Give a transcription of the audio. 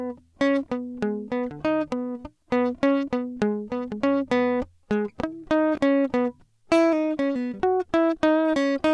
(no speech)